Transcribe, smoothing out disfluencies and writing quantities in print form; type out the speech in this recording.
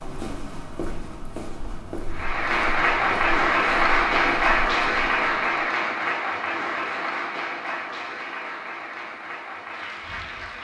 (no speech)